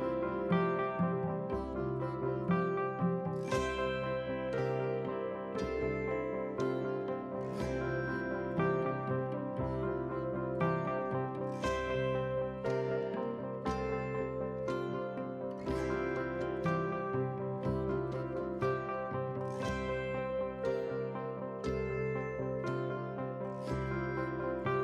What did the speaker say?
(no speech)